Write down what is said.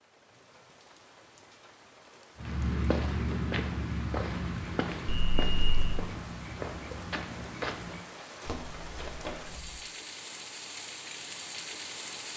(no speech)